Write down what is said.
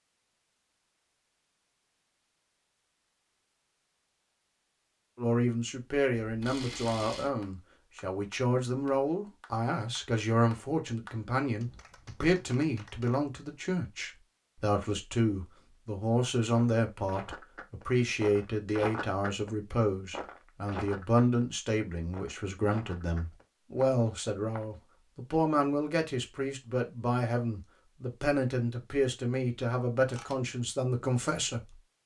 Or even superior in number to our own. Shall we charge them roll? I ask, as your unfortunate companion appeared to me to belong to the church. Doubtless, too, the horses on their part appreciated the 8 hours of repose and the abundant stabling which was granted them. Well, said Raoul, the poor man will get his priest, but, by heaven, the penitent appears to me to have a better conscience than the confessor.